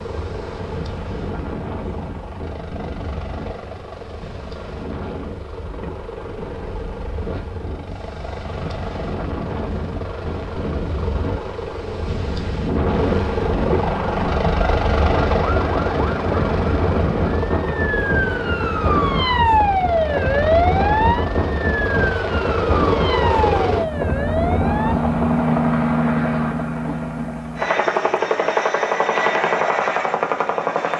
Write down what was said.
(no speech)